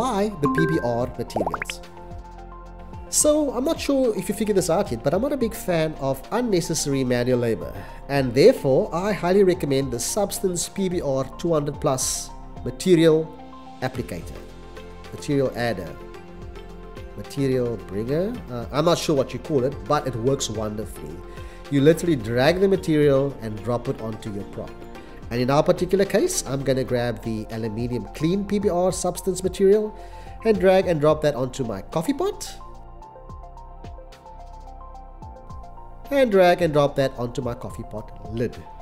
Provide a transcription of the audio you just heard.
by the PBR materials. So I'm not sure if you figured this out yet, but I'm not a big fan of unnecessary manual labor, and therefore I highly recommend the Substance PBR 200 Plus material applicator, material adder, material bringer. I'm not sure what you call it, but it works wonderfully. You literally drag the material and drop it onto your prop. And in our particular case, I'm going to grab the aluminium clean PBR substance material and drag and drop that onto my coffee pot. And drag and drop that onto my coffee pot lid.